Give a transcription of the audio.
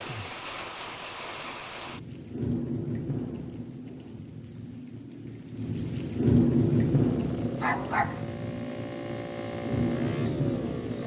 (no speech)